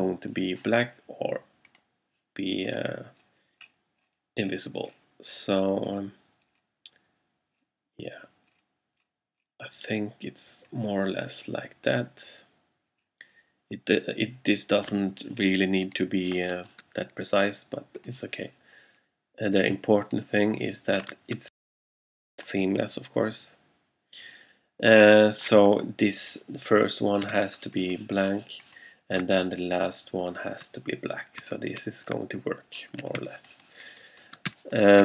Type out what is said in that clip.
going to be black or be invisible. So yeah, I think it's more or less like that. This doesn't really need to be that precise, but it's okay. The important thing is that it's seamless, of course. So this first one has to be blank, and then the last one has to be black. So this is going to work more or less.